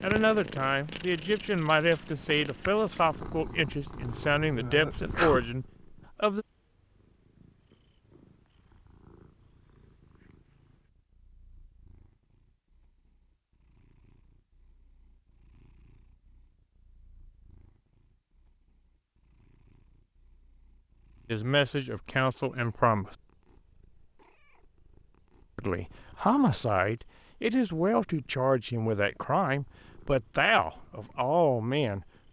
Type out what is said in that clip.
At another time, the Egyptian might have conceived a philosophical interest in sounding the depths and origin of the his message of counsel and promise. Homicide, it is well to charge him with that crime, but thou, of all men,